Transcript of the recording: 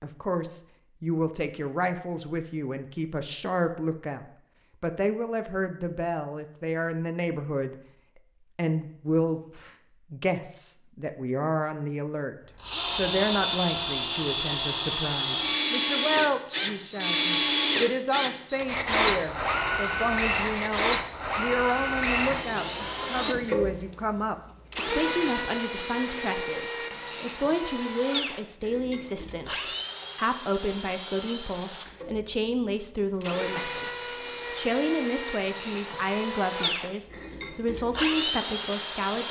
Of course, you will take your rifles with you and keep a sharp lookout, but they will have heard the bell if they are in the neighborhood and will guess that we are on the alert, so they're not likely to attempt a surprise. Mr. Welch, he shouted, it is all safe here. As long as you know, we are all on the lookout to cover you as you come up. It's waking up under the sun's presses. It's going to relive its daily existence, half opened by a floating pole and a chain laced through the lower meshes. Trailing in this way from these iron glove makers, the resulting receptacle scoured